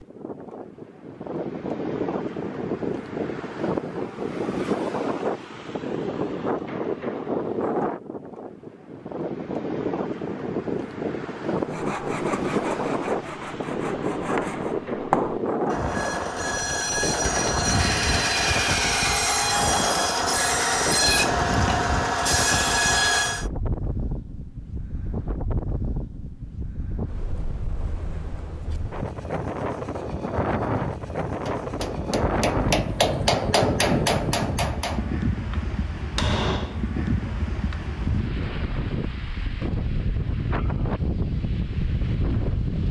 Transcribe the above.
(no speech)